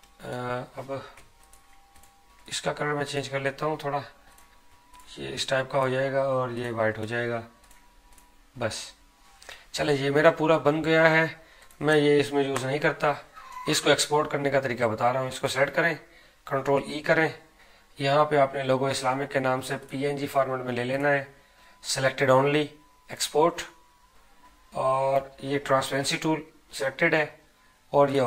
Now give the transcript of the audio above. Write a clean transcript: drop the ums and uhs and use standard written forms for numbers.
अब इसका कलर मैं चेंज कर लेता हूँ थोड़ा, ये इस टाइप का हो जाएगा और ये वाइट हो जाएगा। बस चले, ये मेरा पूरा बन गया है। मैं ये इसमें यूज़ नहीं करता। इसको एक्सपोर्ट करने का तरीका बता रहा हूँ। इसको सेलेक्ट करें, कंट्रोल ई करें, यहाँ पे आपने लोगो इस्लामिक के नाम से PNG फॉर्मेट में ले लेना है। सेलेक्टेड ओनली, एक्सपोर्ट, और ये ट्रांसपेरेंसी टूल सेलेक्टेड है और ये